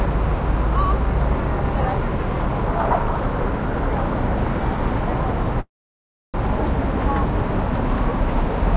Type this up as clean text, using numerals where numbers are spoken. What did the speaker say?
(no speech)